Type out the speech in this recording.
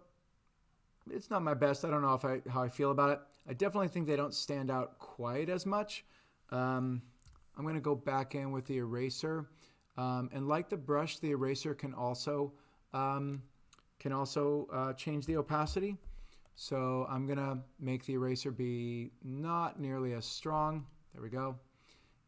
it's not my best. I don't know how I feel about it. I definitely think they don't stand out quite as much. I'm going to go back in with the eraser. And like the brush, the eraser can also change the opacity. So I'm going to make the eraser be not nearly as strong. There we go.